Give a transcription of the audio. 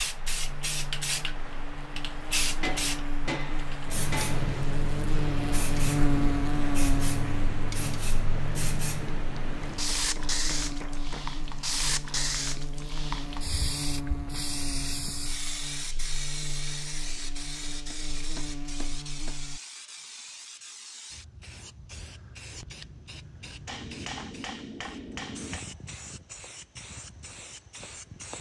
(no speech)